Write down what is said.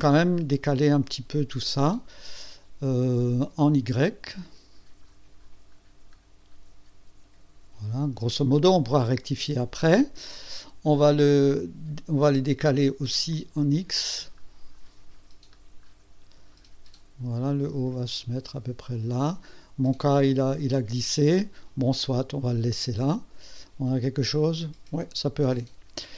quand même décaler un petit peu tout ça en Y. Voilà, grosso modo, on pourra rectifier après. On va les décaler aussi en X. Voilà, le haut va se mettre à peu près là. Mon cas, il a glissé. Bon, soit, on va le laisser là. On a quelque chose. Ouais, ça peut aller.